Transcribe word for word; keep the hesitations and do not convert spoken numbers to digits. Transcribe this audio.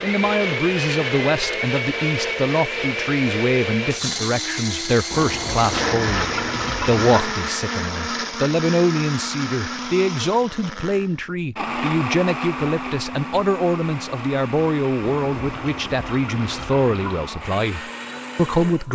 In the mild breezes of the west and of the east, the lofty trees wave in different directions their first-class foliage. The wafty sycamore, the Lebanonian cedar, the exalted plane tree, the eugenic eucalyptus, and other ornaments of the arboreal world with which that region is thoroughly well supplied, were come with